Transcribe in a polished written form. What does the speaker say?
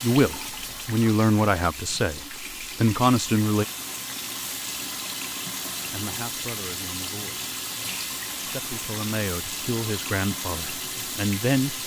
You will, when you learn what I have to say. Then Coniston and the half-brother is on the board. Septi Ptolemaio to kill his grandfather, and then